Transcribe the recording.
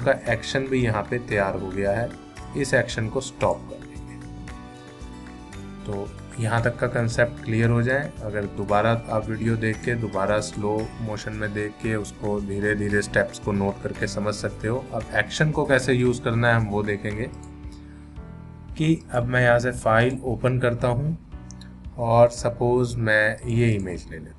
का एक्शन भी यहाँ पे तैयार हो गया है। इस एक्शन को स्टॉप कर देंगे। तो यहाँ तक का कंसेप्ट क्लियर हो जाए। अगर दोबारा आप वीडियो देख के दोबारा स्लो मोशन में देख के उसको धीरे धीरे स्टेप्स को नोट करके समझ सकते हो। अब एक्शन को कैसे यूज़ करना है हम वो देखेंगे कि अब मैं यहाँ से फाइल ओपन करता हूँ और सपोज मैं ये इमेज ले लेता हूँ।